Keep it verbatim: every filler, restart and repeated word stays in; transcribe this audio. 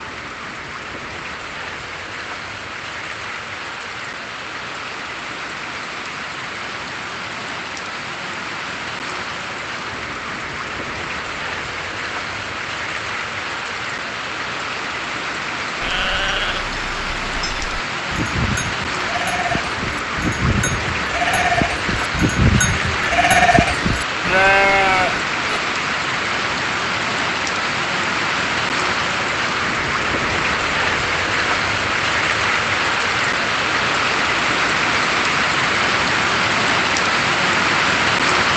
(no speech)